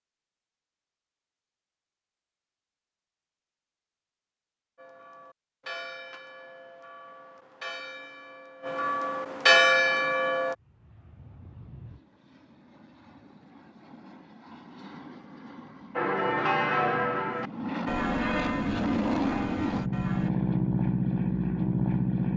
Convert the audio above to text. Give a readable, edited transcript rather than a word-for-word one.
(no speech)